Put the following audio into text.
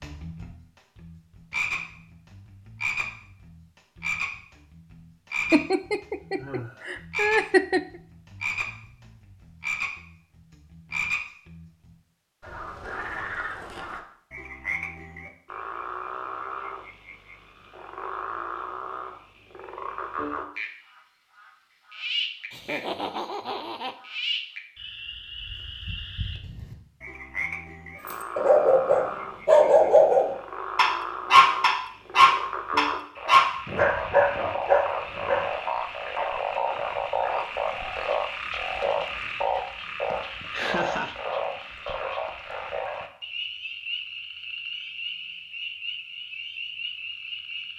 (no speech)